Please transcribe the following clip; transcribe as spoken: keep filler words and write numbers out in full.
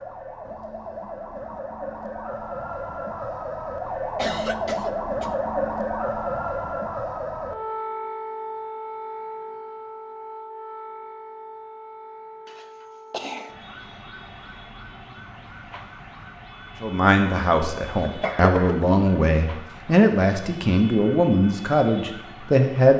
Mind the house at home. Traveled a long way, and at last he came to a woman's cottage that had